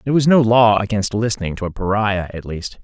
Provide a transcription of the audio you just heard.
There was no law against listening to a pariah, at least.